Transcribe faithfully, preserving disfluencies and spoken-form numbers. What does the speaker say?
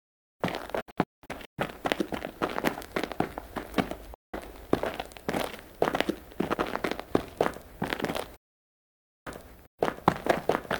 (no speech)